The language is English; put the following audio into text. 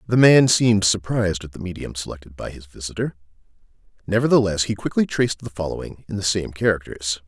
The man seemed surprised at the medium selected by his visitor. Nevertheless, he quickly traced the following in the same characters.